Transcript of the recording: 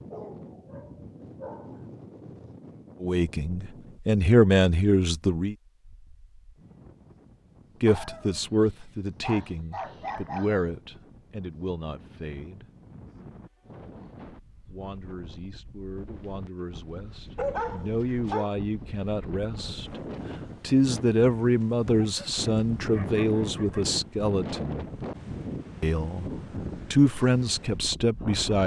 Waking, and here man hears the gift that's worth the taking, but wear it, and it will not fade. Wanderers eastward, wanderers west, know you why you cannot rest? 'Tis that every mother's son travails with a skeleton. 2 friends kept step beside